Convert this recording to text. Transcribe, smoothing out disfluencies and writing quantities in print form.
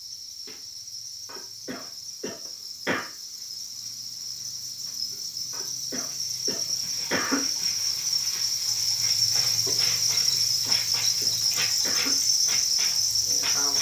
(no speech)